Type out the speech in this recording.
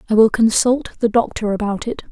I will consult the doctor about it.